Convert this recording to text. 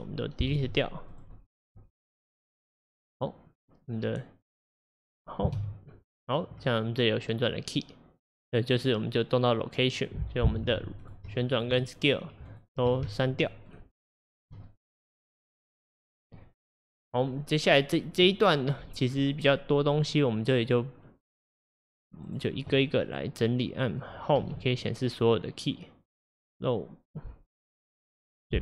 我们都 delete 掉。好，我们的好，这样我们这里有旋转的 key， 就是我们就动到 location， 所以我们的旋转跟 scale 都删掉。好，我们接下来这一段呢，其实比较多东西，我们这里就一个一个来整理。按 Home 可以显示所有的 key， Low。